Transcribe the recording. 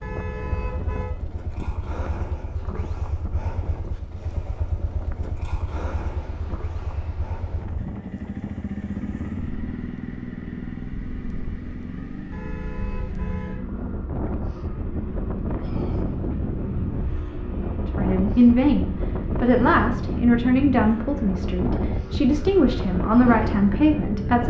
In vain, but at last, in returning down Pulteney Street, she distinguished him on the right-hand pavement at